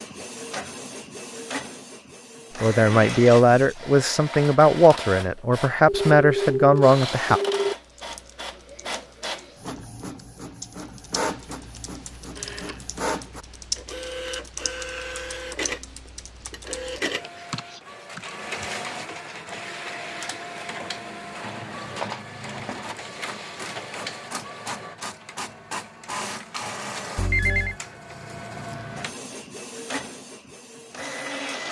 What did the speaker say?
Or there might be a ladder with something about Walter in it, or perhaps matters had gone wrong at the house.